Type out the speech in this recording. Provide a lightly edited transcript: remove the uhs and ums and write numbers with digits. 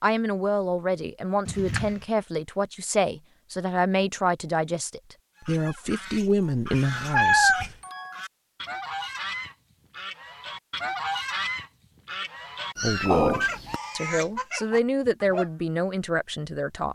I am in a whirl already and want to attend carefully to what you say so that I may try to digest it. There are 50 women in the house. Oh, God. Sir Hill, so they knew that there would be no interruption to their talk.